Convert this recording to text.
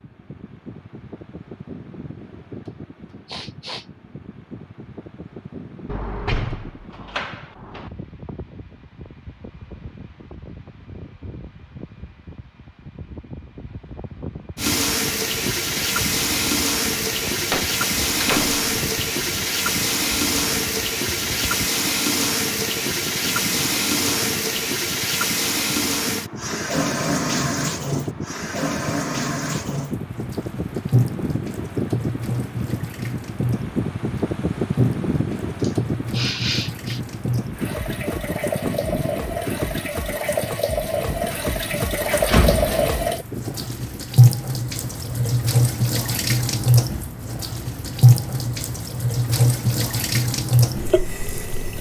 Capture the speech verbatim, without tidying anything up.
(no speech)